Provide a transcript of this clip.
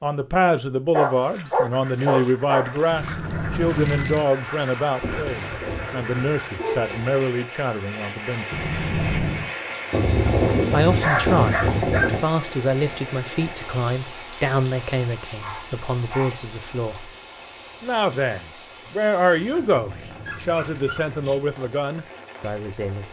On the paths of the boulevards and on the newly revived grass, children and dogs ran about playing, and the nurses sat merrily chattering on the benches. I often tried, but fast as I lifted my feet to climb, down they came again upon the boards of the floor. "Now then, where are you going?" shouted the sentinel with the gun. I was in